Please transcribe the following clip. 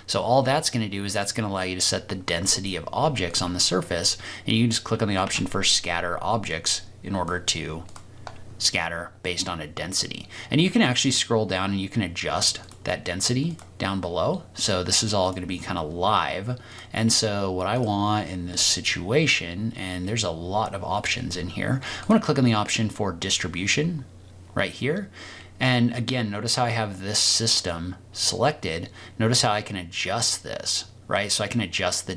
So all that's going to do is that's going to allow you to set the density of objects on the surface, and you can just click on the option for scatter objects in order to scatter based on a density. And you can actually scroll down and you can adjust that density down below. So this is all going to be kind of live. And so what I want in this situation, and there's a lot of options in here, I want to click on the option for distribution right here. And again, notice how I have this system selected. Notice how I can adjust this, right? So I can adjust the